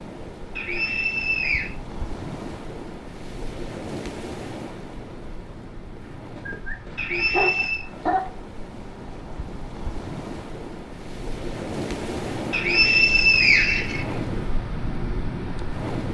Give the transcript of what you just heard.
(no speech)